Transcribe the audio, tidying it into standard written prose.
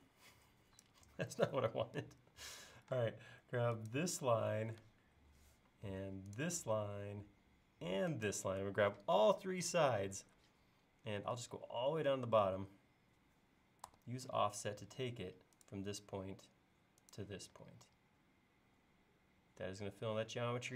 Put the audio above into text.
That's not what I wanted. All right, grab this line and this line and this line. We'll grab all three sides and I'll just go all the way down to the bottom. Use offset to take it from this point to this point. That is going to fill in that geometry.